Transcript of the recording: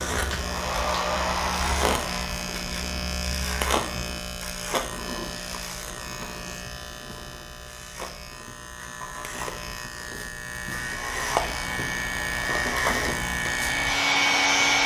(no speech)